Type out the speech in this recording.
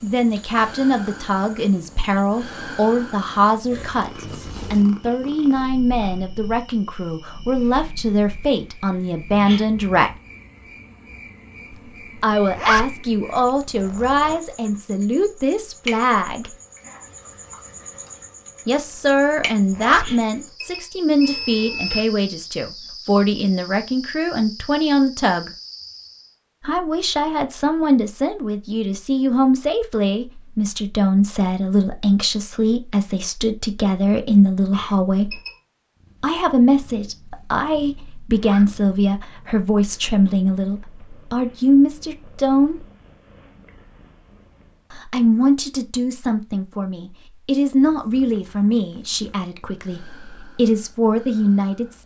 Then the captain of the tug in his peril ordered the hawser cut, and 39 men of the wrecking crew were left to their fate on the abandoned wreck. I will ask you all to rise and salute this flag. Yes, sir, and that meant 60 men to feed and pay wages to, 40 in the wrecking crew and 20 on the tug. I wish I had someone to send with you to see you home safely, Mr. Doane said a little anxiously as they stood together in the little hallway. I have a message. began Sylvia, her voice trembling a little. Are you Mr. Doane? I want you to do something for me. It is not really for me, she added quickly. It is for the United